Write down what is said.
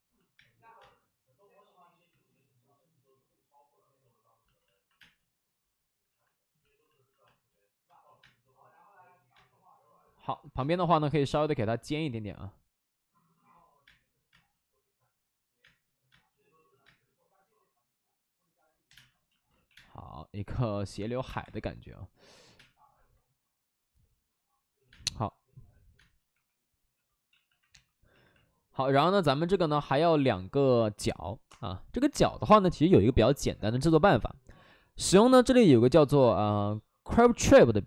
很多模型化一些球其实是甚至都已经超过了这种方式的因为都是好，旁边的话呢，可以稍微的给它尖一点点啊。好，一个斜刘海的感觉啊。好，然后呢，咱们这个呢还要2个角啊。这个角的话呢，其实有一个比较简单的制作办法，使用呢这里有个叫做Crab Trap 的